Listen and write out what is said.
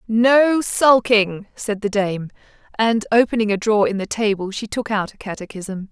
"No sulking," said the dame, and opening a drawer in the table she took out a catechism.